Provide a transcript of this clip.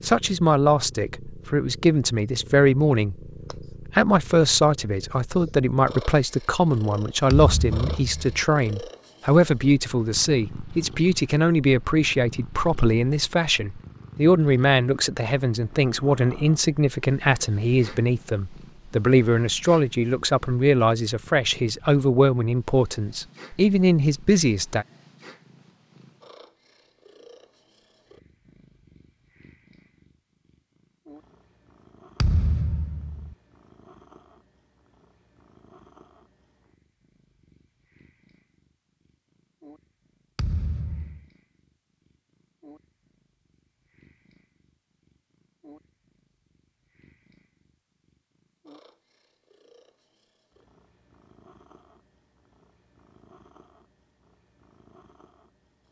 Such is my last stick, for it was given to me this very morning. At my first sight of it, I thought that it might replace the common one which I lost in an Easter train. However beautiful the sea, its beauty can only be appreciated properly in this fashion. The ordinary man looks at the heavens and thinks what an insignificant atom he is beneath them. The believer in astrology looks up and realises afresh his overwhelming importance, even in his busiest day.